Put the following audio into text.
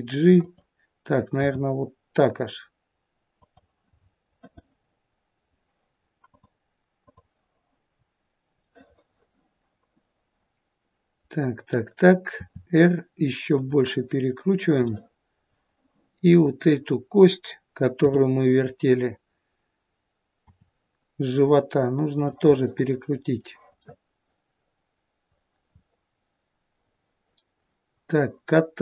G. Так, наверное, вот так аж. Так. R еще больше перекручиваем. И вот эту кость, которую мы вертели, живота, нужно тоже перекрутить. Так,